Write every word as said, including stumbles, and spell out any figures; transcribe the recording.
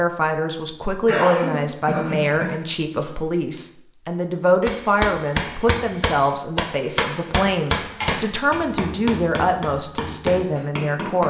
firefighters was quickly organized by the mayor and chief of police, and the devoted firemen put themselves in the face of the flames, determined to do their utmost to stay them in their course.